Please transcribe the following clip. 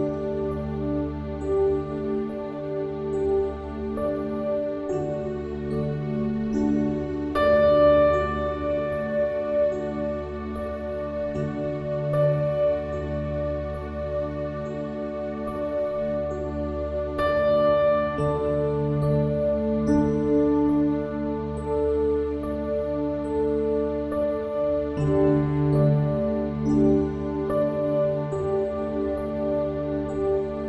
(no speech)